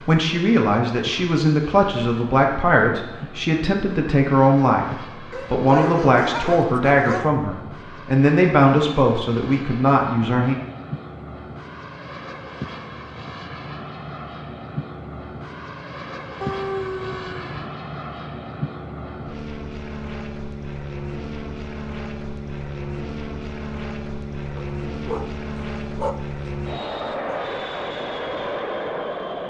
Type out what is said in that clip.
When she realized that she was in the clutches of the black pirate, she attempted to take her own life, but one of the blacks tore her dagger from her, and then they bound us both so that we could not use our hands.